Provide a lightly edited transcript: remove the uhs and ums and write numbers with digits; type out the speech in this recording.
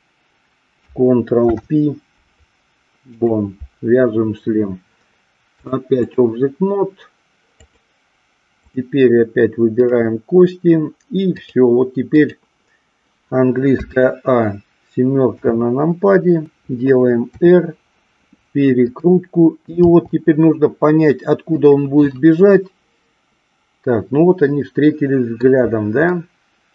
Ctrl-P, бом, вяжем шлем. Опять Object Mode. Теперь опять выбираем кости. И все. Вот теперь английская А. Семерка на нампаде. Делаем R. Перекрутку. И вот теперь нужно понять, откуда он будет бежать. Так, ну вот они встретились взглядом, да?